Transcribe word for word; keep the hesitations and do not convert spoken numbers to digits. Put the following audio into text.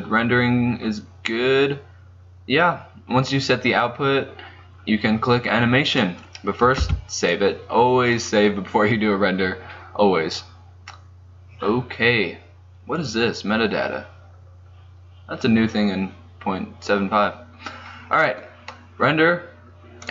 Rendering is good. Yeah, once you set the output, you can click animation. But first, save it. Always save before you do a render. Always. Okay. What is this? Metadata. That's a new thing in point seven five. Alright. Render.